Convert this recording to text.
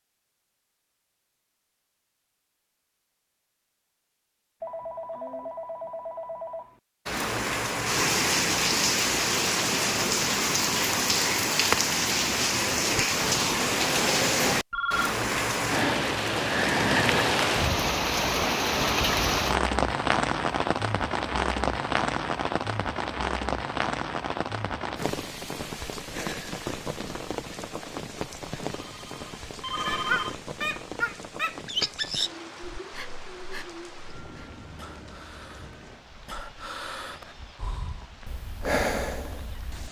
(no speech)